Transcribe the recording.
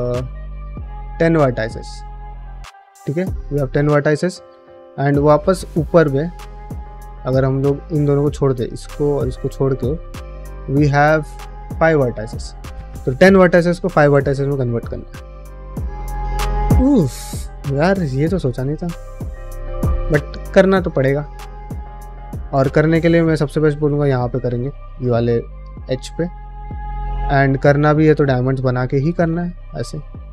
10 vertices, ठीक है, we have 10 vertices. And वापस ऊपर में अगर हम लोग इन दोनों को छोड़ दें, इसको और इसको छोड़ के, वी हैव 5 वर्टाइसेस। तो 10 वर्टाइसेस को 5 वर्टाइसेस में कन्वर्ट करना है। यार ये तो सोचा नहीं था, बट करना तो पड़ेगा। और करने के लिए मैं सबसे बेस्ट बोलूँगा यहाँ पे करेंगे, ये वाले एच पे। एंड करना भी है तो डायमंड्स बना के ही करना है ऐसे।